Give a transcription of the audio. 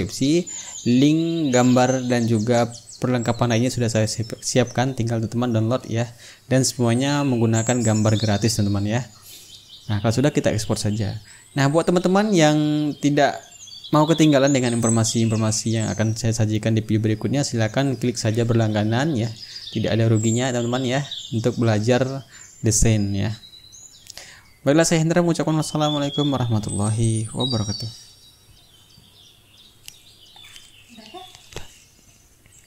link, gambar dan juga perlengkapan lainnya sudah saya siapkan, tinggal teman-teman download ya, dan semuanya menggunakan gambar gratis teman-teman ya. Nah, kalau sudah kita ekspor saja. Nah, buat teman-teman yang tidak mau ketinggalan dengan informasi-informasi yang akan saya sajikan di video berikutnya, silahkan klik saja berlangganan ya, tidak ada ruginya teman-teman ya, untuk belajar desain ya. Baiklah, saya Hendra mengucapkan wassalamualaikum warahmatullahi wabarakatuh.